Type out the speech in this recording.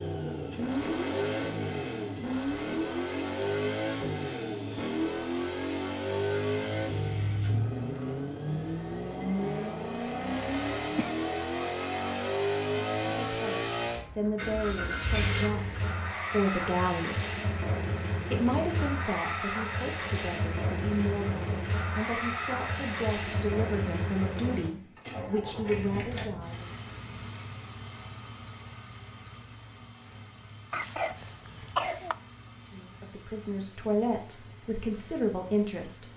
Then the barriers shrank back, or the galleys. It might have been thought that he hoped the devils would be mortal, and that he sought for death to deliver him from a duty which he would rather die than... of the prisoner's toilette with considerable interest.